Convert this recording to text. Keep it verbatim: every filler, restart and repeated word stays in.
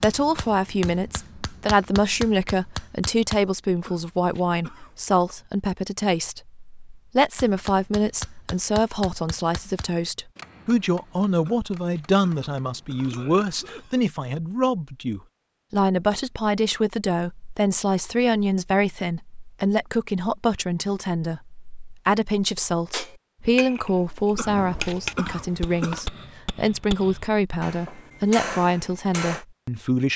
Let all fry a few minutes, then add the mushroom liquor and two tablespoonfuls of white wine, salt and pepper to taste. Let simmer five minutes and serve hot on slices of toast. Good your honour, what have I done that I must be used worse than if I had robbed you? Line a buttered pie dish with the dough, then slice three onions very thin, and let cook in hot butter until tender. Add a pinch of salt. Peel and core four sour apples and cut into rings, then sprinkle with curry powder and let fry until tender. Foolish